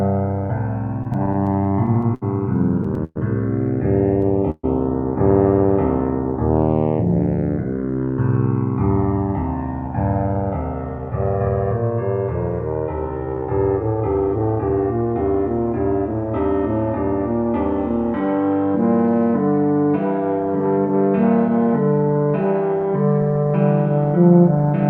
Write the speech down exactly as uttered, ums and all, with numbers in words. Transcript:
(no speech)